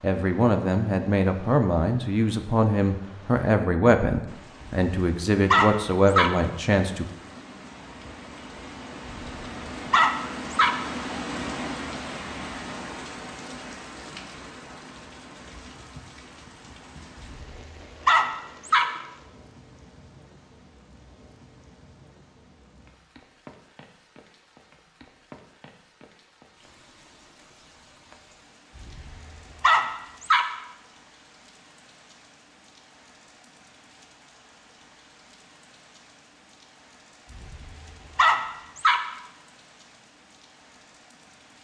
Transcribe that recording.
Every one of them had made up her mind to use upon him her every weapon, and to exhibit whatsoever might chance to